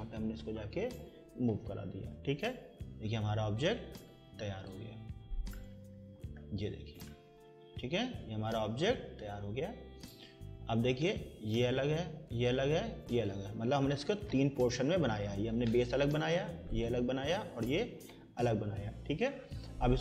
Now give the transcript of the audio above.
यहाँ पे हमने इसको जाके मूव करा दिया। ठीक है, देखिए हमारा ऑब्जेक्ट तैयार हो गया, ये देखिए। ठीक है, ये हमारा ऑब्जेक्ट तैयार हो गया। अब देखिए ये अलग है, ये अलग है, ये अलग है, मतलब हमने इसको 3 पोर्शन में बनाया है। ये हमने बेस अलग बनाया, ये अलग बनाया और ये अलग बनाया। ठीक है, अब